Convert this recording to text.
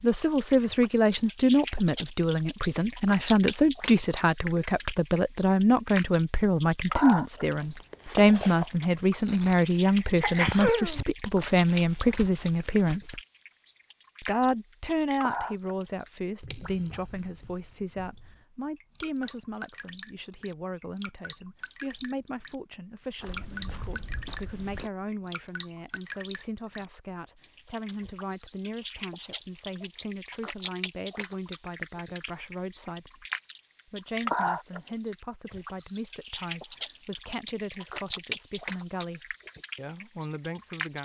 The civil service regulations do not permit of duelling at present, and I found it so deuced hard to work up to the billet that I am not going to imperil my continuance therein. James Marsden had recently married a young person of most respectable family and prepossessing appearance. "Guard, turn out," he roars out first, then dropping his voice says out, "My dear Mrs. Mullockson," you should hear Warrigal imitate him, "you have made my fortune, officially at the court." We could make our own way from there, and so we sent off our scout, telling him to ride to the nearest township and say he'd seen a trooper lying badly wounded by the Bargo Brush roadside. But James Marsden, hindered possibly by domestic ties, was captured at his cottage at Specimen Gully. Yeah, on the banks of the